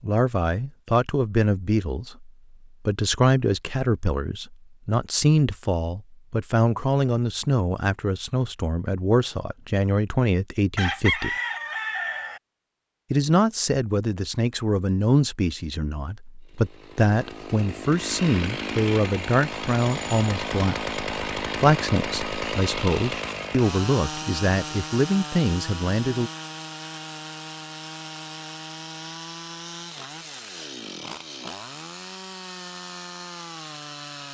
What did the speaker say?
larvae thought to have been of beetles, but described as caterpillars, not seen to fall, but found crawling on the snow after a snowstorm at Warsaw, January 20th, 1850. It is not said whether the snakes were of a known species or not, but that, when first seen, they were of a dark brown, almost black. Black snakes, I suppose. Overlooked is that if living things have landed